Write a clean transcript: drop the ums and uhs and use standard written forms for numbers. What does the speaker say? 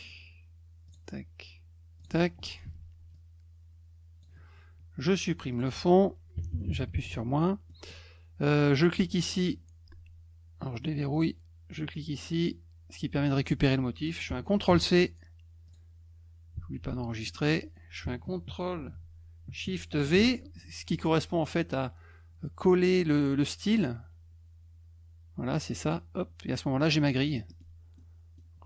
Tac, tac. Je supprime le fond, j'appuie sur moins. Je clique ici, alors je déverrouille, je clique ici, ce qui permet de récupérer le motif. Je fais un CTRL-C, n'oublie pas d'enregistrer. Je fais un CTRL-SHIFT-V, ce qui correspond en fait à coller le style. Voilà, c'est ça. Hop, et à ce moment-là, j'ai ma grille.